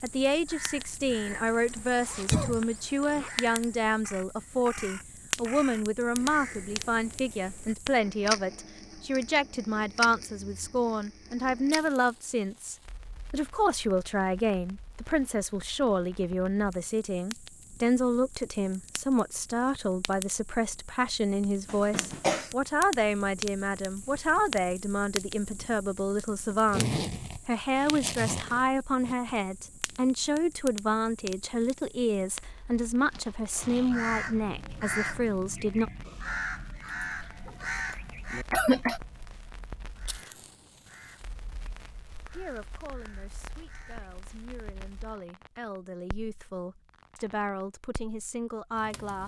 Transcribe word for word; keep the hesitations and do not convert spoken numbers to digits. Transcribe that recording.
At the age of sixteen, I wrote verses to a mature young damsel of forty, a woman with a remarkably fine figure, and plenty of it. She rejected my advances with scorn, and I have never loved since. But of course you will try again. The princess will surely give you another sitting. Denzel looked at him, somewhat startled by the suppressed passion in his voice. "What are they, my dear madam? What are they?" demanded the imperturbable little savant. Her hair was dressed high upon her head, and showed to advantage her little ears and as much of her slim white neck as the frills did not. Here of calling those sweet girls Muriel and Dolly, elderly, youthful. Mister Barold, putting his single eyeglass